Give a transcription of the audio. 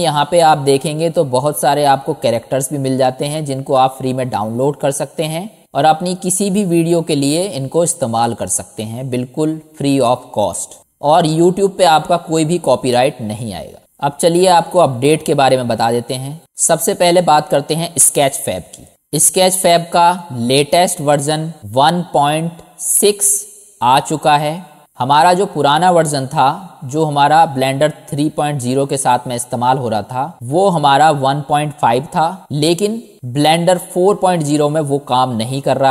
यहाँ पे आप देखेंगे तो बहुत सारे आपको कैरेक्टर्स भी मिल जाते हैं जिनको आप फ्री में डाउनलोड कर सकते हैं और अपनी किसी भी वीडियो के लिए इनको इस्तेमाल कर सकते हैं बिल्कुल फ्री ऑफ कॉस्ट, और YouTube पे आपका कोई भी कॉपीराइट नहीं आएगा। अब चलिए आपको अपडेट के बारे में बता देते हैं। सबसे पहले बात करते हैं स्केचफैब की। स्केचफैब का लेटेस्ट वर्जन 1.6 आ चुका है। हमारा जो पुराना वर्जन था, जो हमारा ब्लेंडर 3.0 के साथ में इस्तेमाल हो रहा था, वो हमारा 1.5 था, लेकिन ब्लेंडर 4.0 में वो काम नहीं कर रहा